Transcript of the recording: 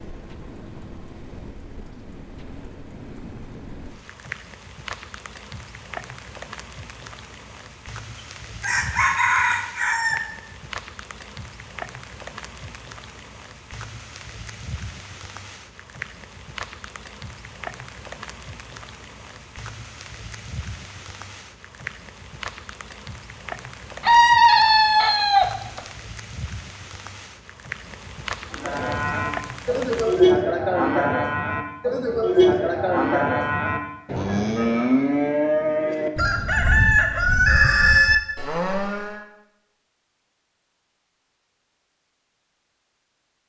(no speech)